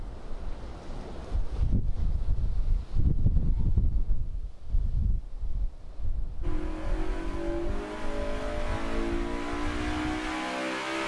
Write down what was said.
(no speech)